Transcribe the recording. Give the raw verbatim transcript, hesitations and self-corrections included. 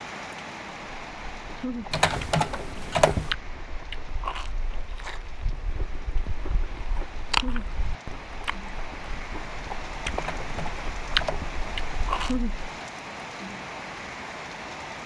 Mm-hmm.